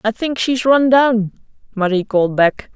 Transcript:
"I think she's run down," Marie called back.